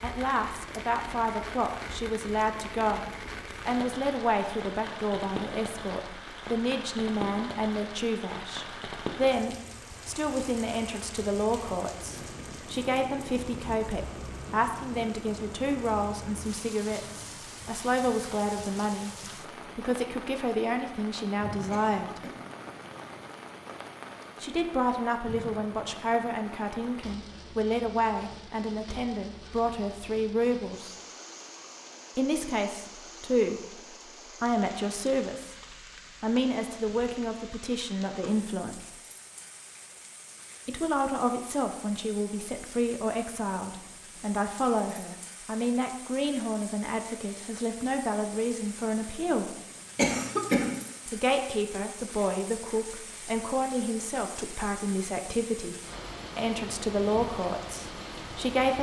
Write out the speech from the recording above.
At last, about 5 o'clock, she was allowed to go, and was led away through the back door by her escort, the Nijni man and the Chuvash. Then, still within the entrance to the law courts, she gave them 50 kopek, asking them to get her 2 rolls and some cigarettes. Maslova was glad of the money, because it could give her the only thing she now desired. She did brighten up a little when Bochkova and Kartinkin were led away, and an attendant brought her 3 rubles. In this case, too, I am at your service. I mean as to the working of the petition, not the influence. It will alter of itself when she will be set free or exiled, and I follow her. I mean that greenhorn of an advocate has left no valid reason for an appeal. The gatekeeper, the boy, the cook, and Korny himself took part in this activity. Entrance to the law courts. She gave